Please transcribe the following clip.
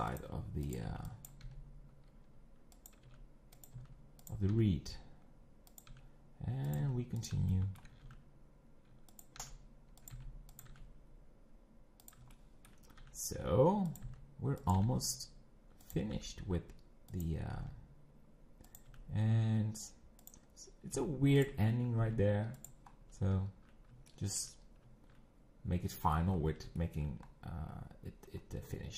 side of the read, and we continue. So we're almost finished with the and it's a weird ending right there, so just make it final with making it finish.